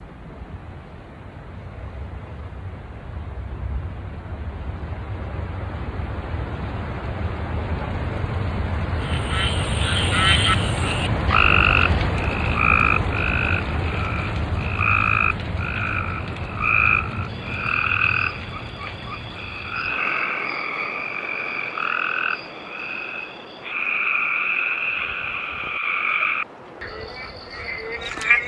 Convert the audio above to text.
(no speech)